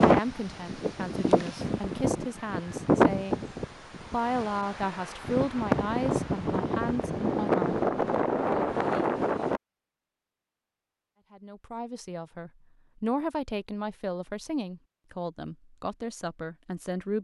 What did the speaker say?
I am content, answered Yunus, and kissed his hands, saying, By Allah, thou hast filled my eyes and my hands and my heart. I had no privacy of her, nor have I taken my fill of her singing, called them, got their supper, and sent Reuben